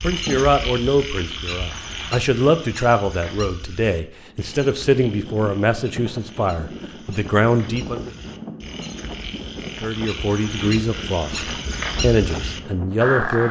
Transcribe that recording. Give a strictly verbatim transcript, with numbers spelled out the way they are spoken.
Prince Murat or no Prince Murat, I should love to travel that road today instead of sitting before a Massachusetts fire with the ground deep under thirty or forty degrees of frost, tanagers, and yellow-throated